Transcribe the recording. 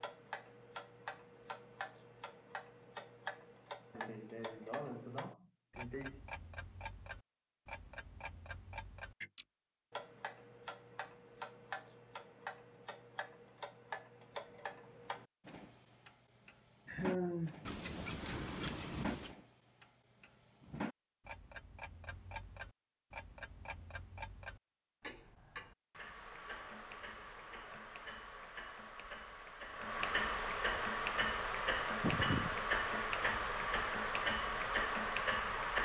$10 dedans. 36.